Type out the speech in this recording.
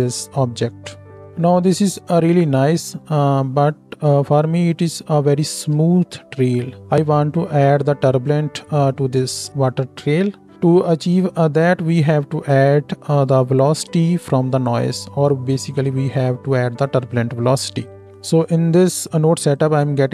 this object. Now this is really nice, but for me it is a very smooth trail. I want to add the turbulent to this water trail. To achieve that, we have to add the velocity from the noise, or basically we have to add the turbulent velocity. So in this node setup, I'm getting